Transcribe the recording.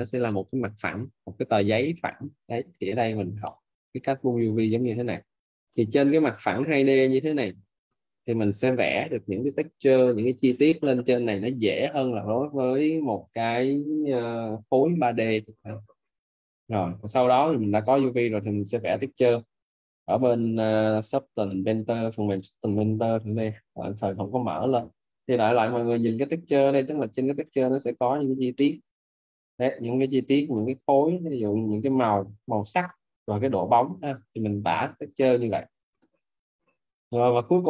sẽ là một cái mặt phẳng, một cái tờ giấy phẳng. Đấy, thì ở đây mình học cái cách vuông UV giống như thế này. Thì trên cái mặt phẳng 2D như thế này thì mình sẽ vẽ được những cái texture, những cái chi tiết lên trên này nó dễ hơn là đối với một cái khối 3D. Rồi sau đó thì mình đã có UV rồi thì mình sẽ vẽ texture ở bên Substance Painter, phần mềm Substance Painter thì đây thời không có mở lên. Thì lại mọi người nhìn cái texture đây, tức là trên cái texture nó sẽ có những cái chi tiết. Đấy, những cái chi tiết, những cái khối, ví dụ những cái màu sắc và cái độ bóng thì mình vẽ texture như vậy. Rồi và cuối cùng